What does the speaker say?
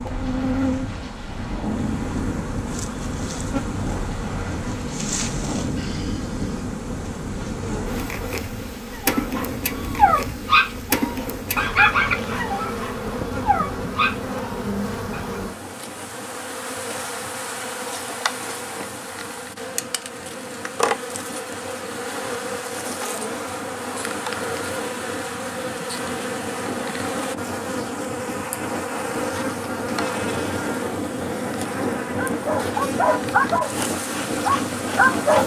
(no speech)